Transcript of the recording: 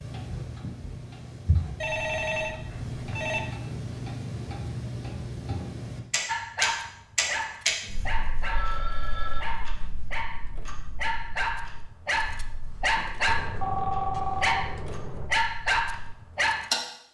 (no speech)